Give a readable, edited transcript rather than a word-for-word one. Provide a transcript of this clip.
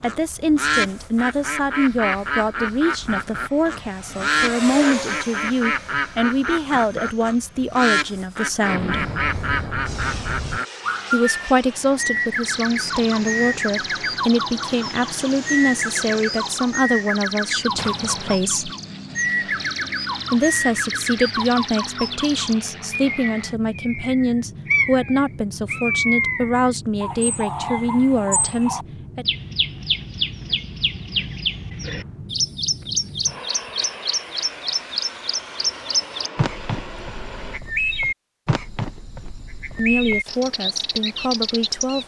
At this instant, another sudden yaw brought the region of the forecastle for a moment into view, and we beheld at once the origin of the sound. He was quite exhausted with his long stay underwater, and it became absolutely necessary that some other one of us should take his place. And this has succeeded beyond my expectations, sleeping until my companions, who had not been so fortunate, aroused me at daybreak to renew our attempts at... nearly athwart us, being probably 12